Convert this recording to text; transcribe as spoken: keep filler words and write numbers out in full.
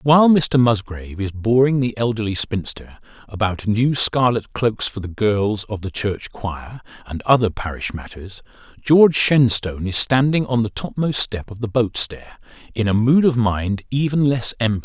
While Mister Musgrave is boring the elderly spinster about new scarlet cloaks for the girls of the church choir and other parish matters, George Shenstone is standing on the topmost step of the boat stair, in a mood of mind even less em